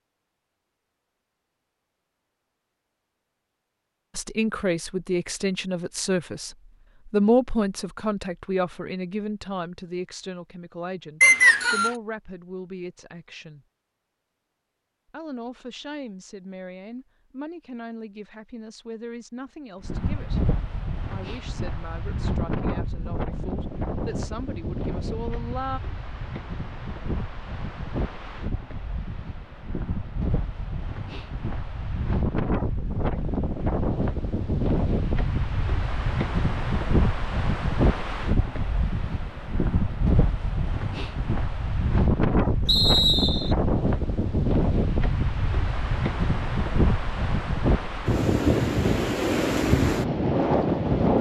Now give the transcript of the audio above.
increase with the extension of its surface. The more points of contact we offer in a given time to the external chemical agent, the more rapid will be its action. "Eleanor, for shame," said Marianne. "Money can only give happiness where there is nothing else to give it." "I wish," said Margaret, striking out a novel thought, "that somebody would give us all a laugh."